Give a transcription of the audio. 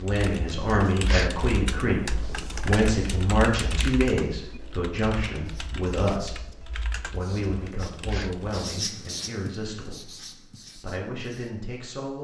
landing his army at Queen Creek, whence it can march in 2 days to a junction with us, when we would become overwhelming and irresistible. But I wish it didn't take so long.